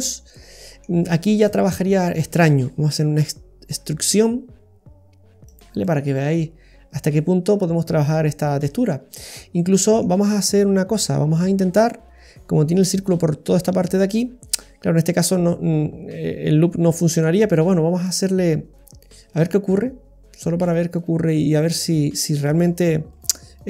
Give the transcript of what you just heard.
Aquí ya trabajaría extraño. Vamos a hacer una extrusión, ¿vale? Para que veáis hasta qué punto podemos trabajar esta textura. Incluso vamos a hacer una cosa. Vamos a intentar, como tiene el círculo por toda esta parte de aquí, claro, en este caso el loop no funcionaría, pero bueno, vamos a hacerle, a ver qué ocurre, solo para ver qué ocurre y a ver si realmente